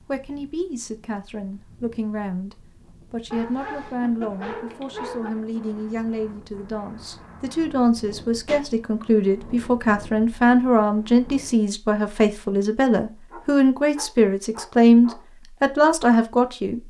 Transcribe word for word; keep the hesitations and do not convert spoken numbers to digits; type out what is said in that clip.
"Where can he be?" said Catherine, looking round. But she had not looked round long before she saw him leading a young lady to the dance. The two dances were scarcely concluded before Catherine found her arm gently seized by her faithful Isabella, who in great spirits exclaimed, "At last I have got you!